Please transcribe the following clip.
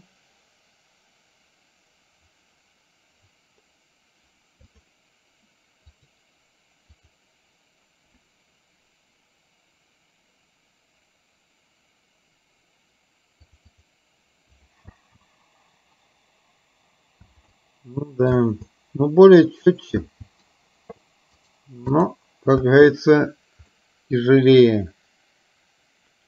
Ну да, ну более четче, но, как говорится, тяжелее.